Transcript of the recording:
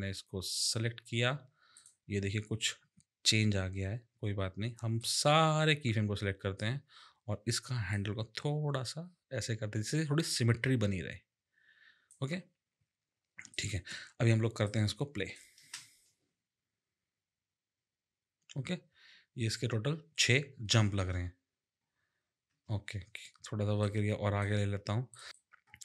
मैंने इसको सेलेक्ट किया, ये देखिए कुछ चेंज आ गया है, कोई बात नहीं। हम सारे की फ्रेम को सिलेक्ट करते हैं और इसका हैंडल को थोड़ा सा ऐसे करते हैं जिससे थोड़ी सिमेट्री बनी रहे। ओके, ठीक है। अभी हम लोग करते हैं इसको प्ले। ओके, ये इसके टोटल 6 जंप लग रहे हैं। ओके, थोड़ा सा वर्क एरिया और आगे ले लेता हूँ।